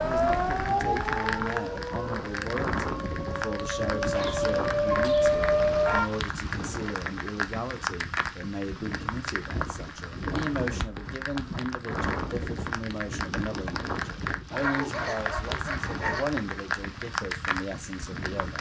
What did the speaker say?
There's no confrontation in there of honourable loyalty before the sheriff's officer you meet in order to conceal an illegality that may have been committed, etc. The emotion of a given individual differs from the emotion of another individual, only insofar as the essence of the one individual differs from the essence of the other.